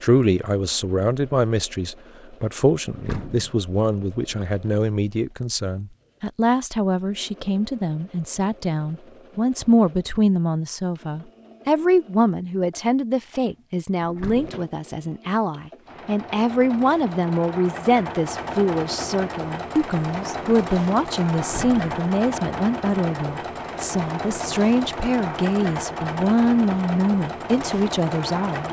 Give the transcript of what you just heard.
Truly, I was surrounded by mysteries, but fortunately this was one with which I had no immediate concern. At last, however, she came to them and sat down once more between them on the sofa. Every woman who attended the fete is now linked with us as an ally, and every one of them will resent this foolish circle. Two girls, who had been watching this scene with amazement unutterable, saw the strange pair gaze for one long moment into each other's eyes.